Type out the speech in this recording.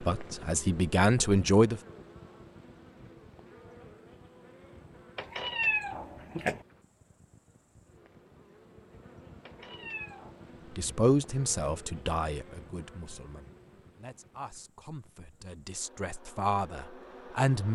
But as he began to enjoy the disposed himself to die a good Mussulman. Let us comfort a distressed father and